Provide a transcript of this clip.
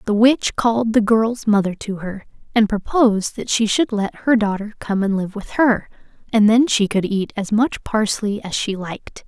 The witch called the girl's mother to her and proposed that she should let her daughter come and live with her, and then she could eat as much parsley as she liked.